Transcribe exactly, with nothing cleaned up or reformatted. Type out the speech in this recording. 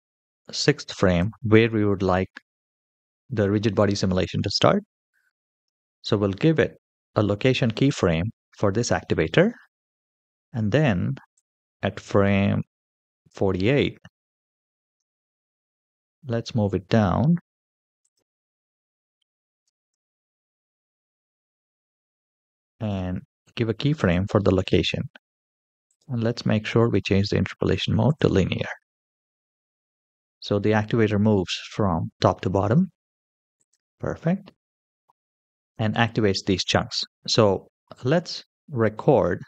sixth frame where we would like the rigid body simulation to start. So we'll give it a location keyframe for this activator. And then at frame forty-eight, let's move it down. And give a keyframe for the location. And let's make sure we change the interpolation mode to linear. So the activator moves from top to bottom. Perfect. And activates these chunks. So let's record